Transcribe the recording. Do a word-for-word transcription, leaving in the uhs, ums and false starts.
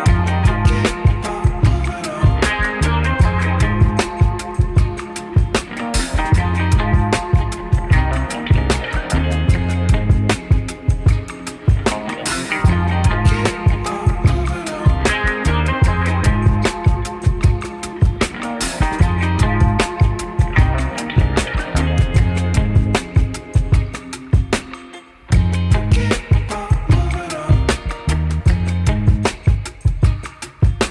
(no speech)